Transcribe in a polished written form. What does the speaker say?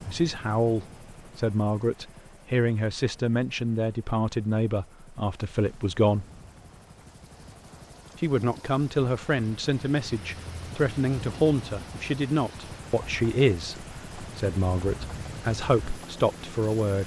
"Mrs. Howell," said Margaret, hearing her sister mention their departed neighbour after Philip was gone. She would not come till her friend sent a message threatening to haunt her if she did not. "What she is," said Margaret, as Hope stopped for a word.